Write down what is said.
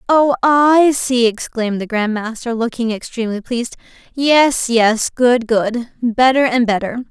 Oh, I see, exclaimed the Grand Master, looking extremely pleased. Yes, good. Better and better.